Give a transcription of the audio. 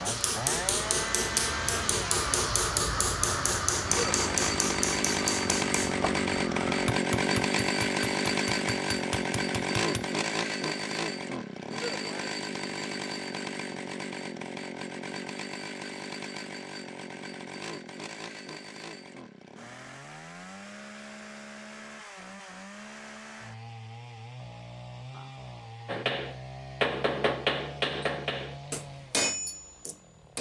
(no speech)